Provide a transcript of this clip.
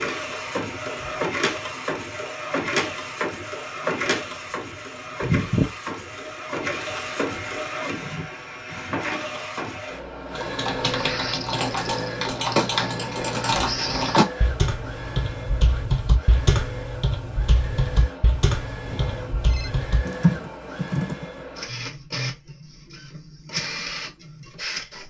(no speech)